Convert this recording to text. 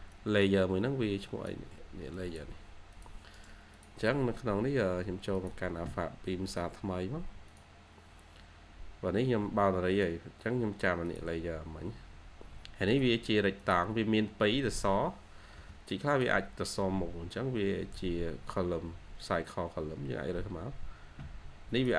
layer mới năng vi cho mọi layer này chẳng nó không đấy giờ nhầm cho một cái alpha pin xa tham ấy mất và nếu nhầm bao là đấy vậy chẳng nhầm chạm là layer mấy hãy nói vì chia rạch tảng vì miền Tây là xó chỉ khác vì ạch là xó một chẳng vì chia column sai column như vậy rồi mà nếu vì